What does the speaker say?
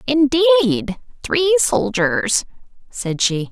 "Indeed, 3 soldiers," said she.